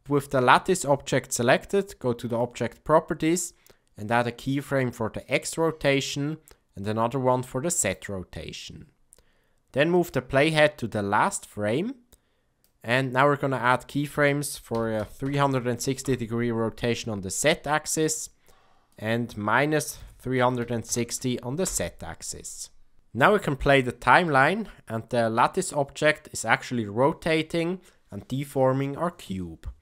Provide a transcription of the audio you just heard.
With the lattice object selected, go to the object properties and add a keyframe for the X rotation and another one for the Z rotation. Then move the playhead to the last frame. And now we're going to add keyframes for a 360 degree rotation on the Z axis and minus 360 on the Z axis. Now we can play the timeline, and the lattice object is actually rotating and deforming our cube.